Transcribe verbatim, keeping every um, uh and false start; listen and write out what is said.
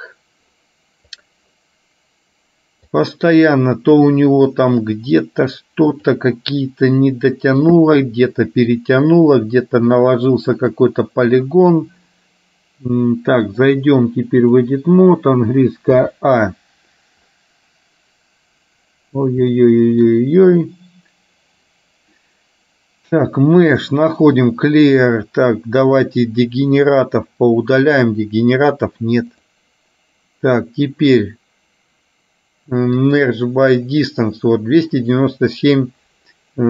Постоянно то у него там где-то что-то, какие-то не дотянуло, где-то перетянуло, где-то наложился какой-то полигон. Так, зайдем теперь в Edit Mode, английская А. Ой-ой-ой-ой-ой. Так, Mesh, находим Clear. Так, давайте дегенератов поудаляем. Дегенератов нет. Так, теперь Merge by Distance. Вот двести девяносто семь